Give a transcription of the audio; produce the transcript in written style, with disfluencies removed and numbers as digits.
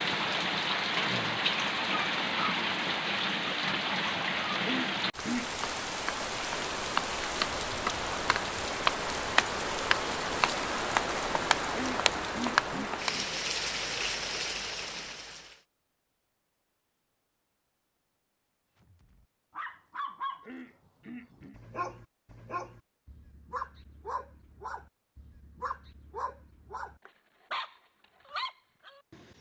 (no speech)